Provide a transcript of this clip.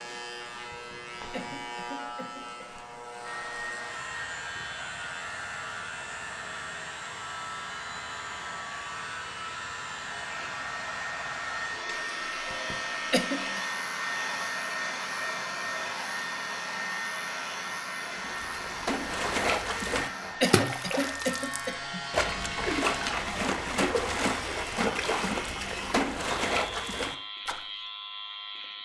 (no speech)